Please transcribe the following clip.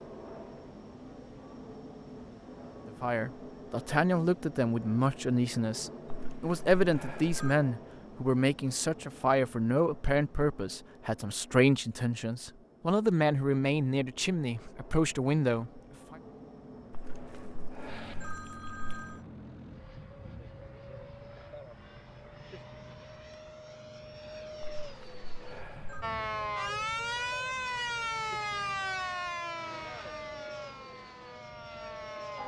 The fire. D'Artagnan looked at them with much uneasiness. It was evident that these men, who were making such a fire for no apparent purpose, had some strange intentions. One of the men who remained near the chimney approached the window.